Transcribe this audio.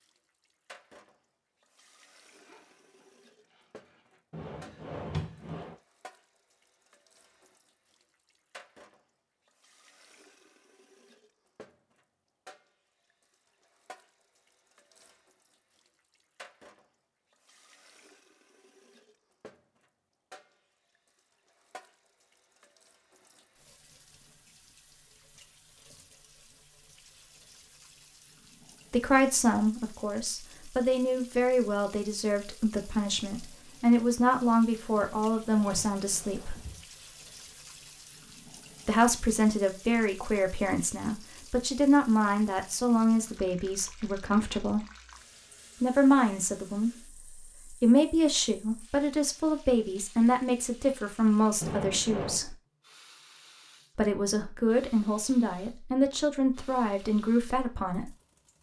They cried some, of course, but they knew very well they deserved the punishment, and it was not long before all of them were sound asleep. The house presented a very queer appearance now, but she did not mind that so long as the babies were comfortable. "Never mind," said the woman. "It may be a shoe, but it is full of babies, and that makes it differ from most other shoes." But it was a good and wholesome diet, and the children thrived and grew fat upon it.